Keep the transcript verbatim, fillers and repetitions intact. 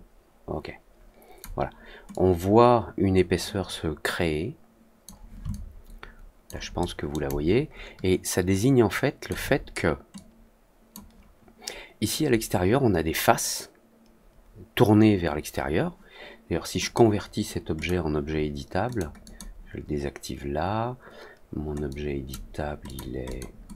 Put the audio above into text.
Ok. Voilà. On voit une épaisseur se créer. Là, je pense que vous la voyez. Et ça désigne en fait le fait que ici à l'extérieur, on a des faces tournées vers l'extérieur. D'ailleurs, si je convertis cet objet en objet éditable, je le désactive là. Mon objet éditable, il est